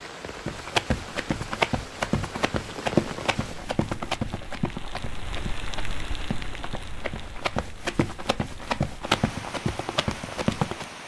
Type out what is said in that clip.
(no speech)